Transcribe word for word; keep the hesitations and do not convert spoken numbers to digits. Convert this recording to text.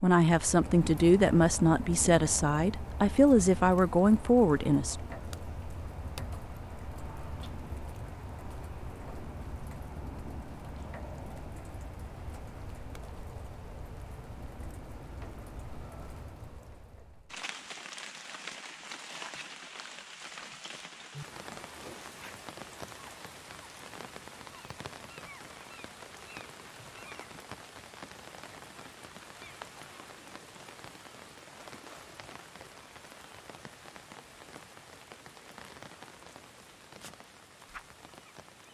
When I have something to do that must not be set aside, I feel as if I were going forward in a story.